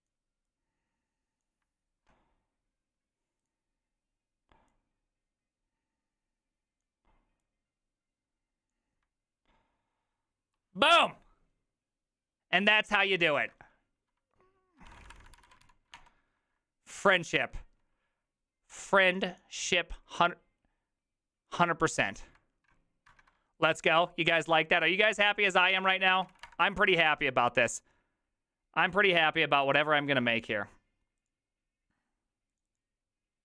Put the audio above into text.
Boom! And that's how you do it. Friendship. Friendship 100%. Let's go. You guys like that? Are you guys happy as I am right now? I'm pretty happy about this. I'm pretty happy about whatever I'm going to make here.